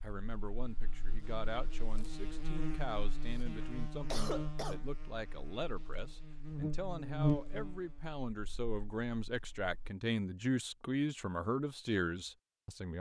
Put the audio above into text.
I remember one picture he got out showing 16 cows standing between something that looked like a letterpress and telling how every pound or so of Graham's extract contained the juice squeezed from a herd of steers.